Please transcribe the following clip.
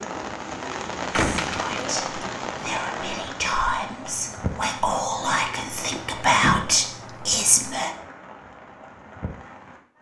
There are many times where all I can think about is